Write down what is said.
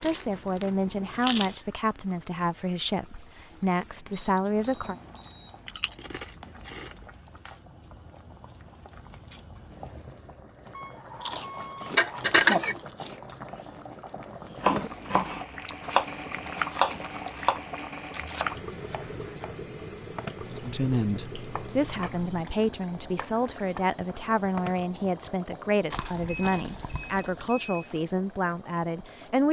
First, therefore, they mention how much the captain is to have for his ship. Next, the salary of the carpenter. To an end. This happened to my patron to be sold for a debt of a tavern wherein he had spent the greatest part of his money. Agricultural season, Blount added, and we